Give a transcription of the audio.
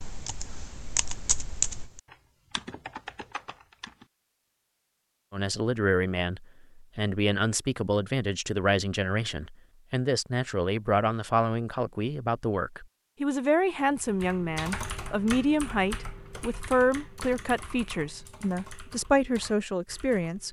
As a literary man, and be an unspeakable advantage to the rising generation, and this naturally brought on the following colloquy about the work. He was a very handsome young man, of medium height, with firm, clear-cut features. Despite her social experience,